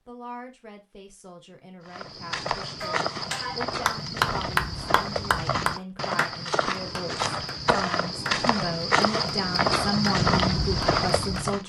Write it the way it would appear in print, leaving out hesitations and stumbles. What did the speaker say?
The large, red-faced soldier in a red cap pushed forward, looked down at his body with sudden delight, and then cried in a clear voice, "Bones, Kimbo," and looked down at some wandering group of busted soldiers.